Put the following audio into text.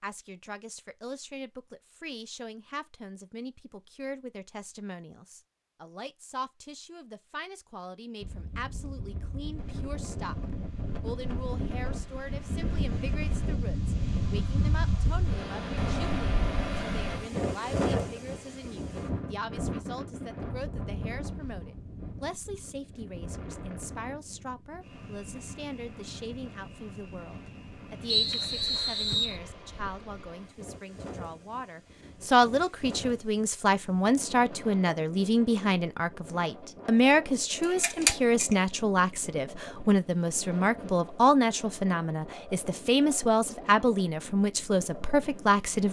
Ask your druggist for illustrated booklet free showing halftones of many people cured with their testimonials. A light, soft tissue of the finest quality made from absolutely clean, pure stock. Golden Rule Hair Restorative simply invigorates the roots, waking them up, toning them up, rejuvenating them until they are rendered lively and vigorous as in youth. The obvious result is that the growth of the hair is promoted. Leslie Safety Razors in Spiral Stropper was the standard, the shaving outfit of the world. At the age of 6 or 7 years, a child, while going to a spring to draw water, saw a little creature with wings fly from one star to another, leaving behind an arc of light. America's truest and purest natural laxative, one of the most remarkable of all natural phenomena, is the famous wells of Abilena, from which flows a perfect laxative